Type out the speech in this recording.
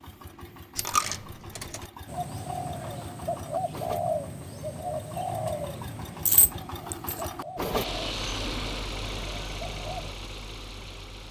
(no speech)